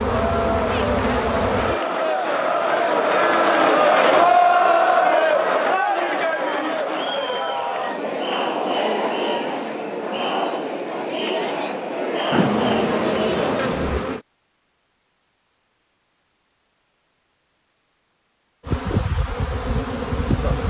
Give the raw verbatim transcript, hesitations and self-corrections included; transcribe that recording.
(no speech)